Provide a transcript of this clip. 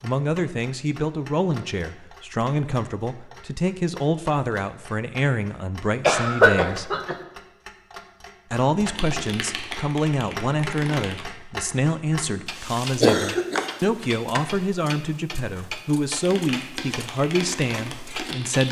Among other things, he built a rolling chair, strong and comfortable, to take his old father out for an airing on bright sunny days. At all these questions, tumbling out one after another, the snail answered, calm as ever. Pinocchio offered his arm to Geppetto, who was so weak he could hardly stand, and said